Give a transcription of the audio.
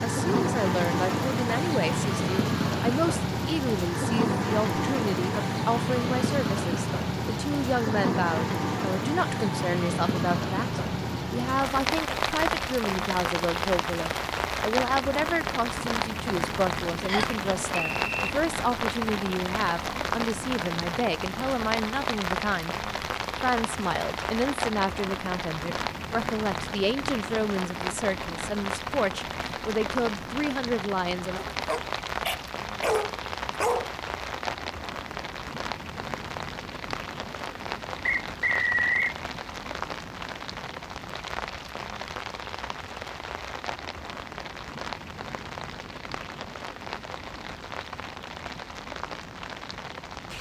As soon as I learned I couldn't anyway, sister, I most eagerly seized the opportunity of offering my services. The two young men bowed. Oh, do not concern yourself about that. We have, I think, a private room in the Plaza del Popolo. I will have whatever costumes you choose brought to us, and you can dress there. The first opportunity you have, undeceive him, I beg, and tell him I am nothing of the kind. Franz smiled. An instant after the Count entered. Recollect the ancient Romans of the circus and the porch, where they killed 300 lions and...